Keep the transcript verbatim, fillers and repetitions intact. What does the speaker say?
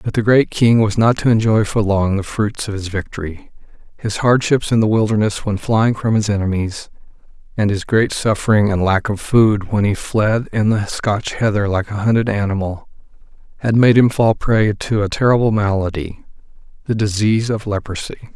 But the great king was not to enjoy for long the fruits of his victory. His hardships in the wilderness when flying from his enemies, and his great suffering and lack of food when he fled in the Scotch heather like a hunted animal, had made him fall prey to a terrible malady, the disease of leprosy.